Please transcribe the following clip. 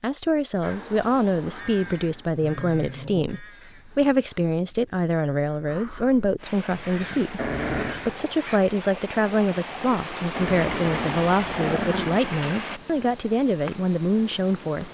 As to ourselves, we all know the speed produced by the employment of steam. We have experienced it either on railroads or in boats when crossing the sea. But such a flight is like the traveling of a sloth in comparison with the velocity with which light moves. We got to the end of it when the moon shone forth.